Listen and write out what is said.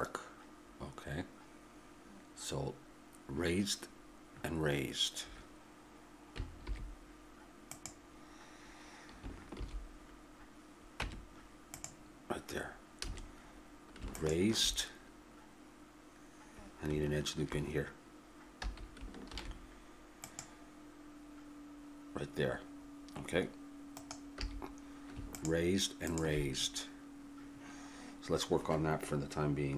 Okay, so raised and raised. Right there. Raised. I need an edge loop in here. Right there. Okay. Raised and raised. So let's work on that for the time being.